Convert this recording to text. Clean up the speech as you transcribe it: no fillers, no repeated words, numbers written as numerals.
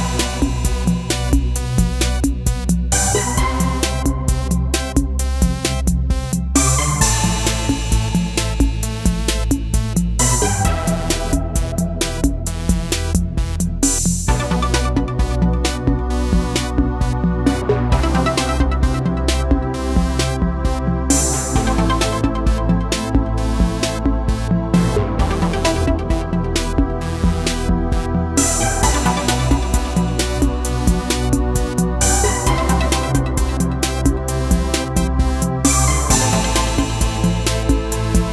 (no speech)